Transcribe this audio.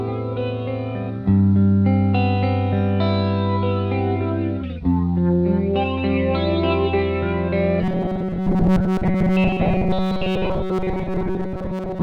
(no speech)